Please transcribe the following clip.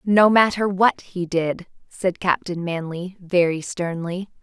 "No matter what he did," said Captain Manly very sternly.